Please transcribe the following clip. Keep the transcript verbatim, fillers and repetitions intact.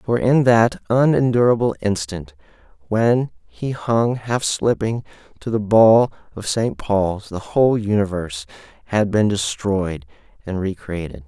For in that unendurable instant, when he hung half-slipping to the ball of Saint Paul's, the whole universe had been destroyed and recreated.